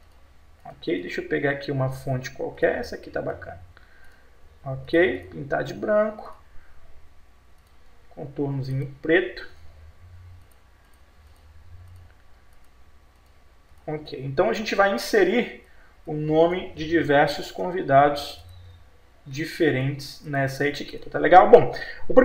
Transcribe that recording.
Ok, deixa eu pegar aqui uma fonte qualquer, essa aqui tá bacana. Ok, pintar de branco, contornozinho preto. Ok, então a gente vai inserir o nome de diversos convidados diferentes nessa etiqueta, tá legal? Bom,